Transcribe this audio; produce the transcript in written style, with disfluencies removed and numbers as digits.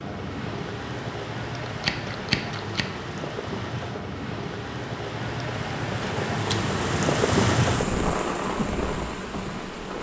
(no speech)